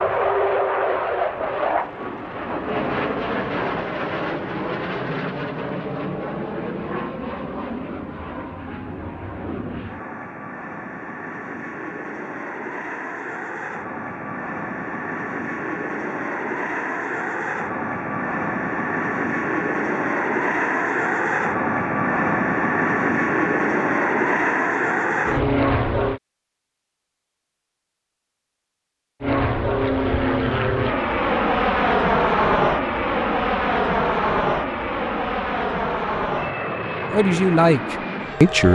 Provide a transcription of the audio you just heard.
What did you like? Nature.